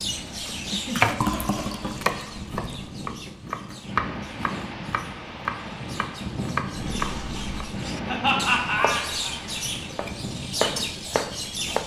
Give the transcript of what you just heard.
(no speech)